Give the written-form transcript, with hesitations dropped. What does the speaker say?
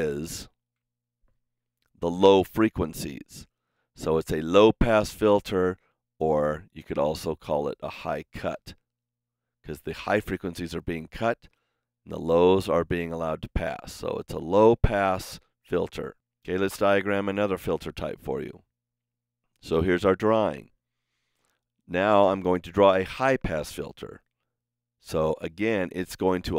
is the low frequencies. So it's a low pass filter, or you could also call it a high cut, because the high frequencies are being cut and the lows are being allowed to pass. So it's a low pass filter. Okay, let's diagram another filter type for you. So here's our drawing. Now I'm going to draw a high pass filter. So again, it's going to